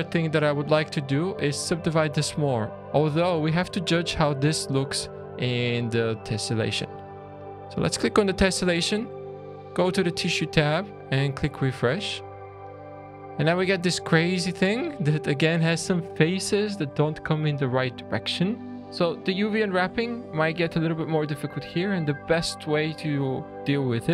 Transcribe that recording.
thing that I would like to do is subdivide this more, although we have to judge how this looks in the tessellation. So let's click on the tessellation, go to the tissue tab and click refresh. And now we get this crazy thing that again has some faces that don't come in the right direction. So the UV unwrapping might get a little bit more difficult here, and the best way to deal with it